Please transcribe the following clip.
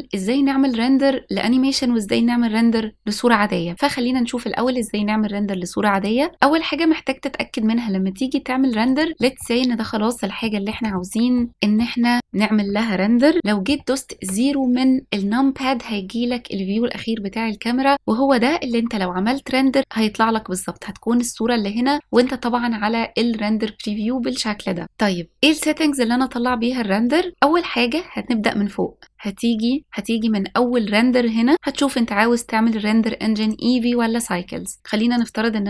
ازاي نعمل ريندر لانيميشن وازاي نعمل ريندر لصوره عاديه. فخلينا نشوف الاول ازاي نعمل ريندر لصوره عاديه. اول حاجه محتاج تتاكد منها لما تيجي تعمل ريندر، ليتس سي ان ده خلاص الحاجه اللي احنا عاوزين ان احنا نعمل لها ريندر. لو جيت دوست 0 من النمباد هيجيلك الفيو الاخير بتاع الكاميرا، وهو ده اللي انت لو عملت ريندر هيطلع لك بالظبط، هتكون الصوره اللي هنا وانت طبعا على الريندر بريفيو بالشكل ده. طيب ايه السيتنجز اللي انا اطلع بيها الريندر؟ اول حاجه هنبدا من فوق، هتيجي من اول ريندر هنا، هتشوف انت عاوز تعمل ريندر انجن ايفي ولا سايكلز. خلينا نفترض ان